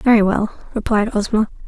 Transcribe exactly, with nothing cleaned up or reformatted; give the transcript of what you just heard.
"Very well," replied Ozma.